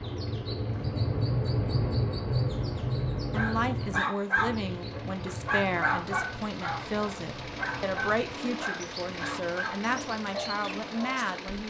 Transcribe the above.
When life isn't worth living, when despair and disappointment fills it. He had a bright future before him, sir, and that's why my child went mad when he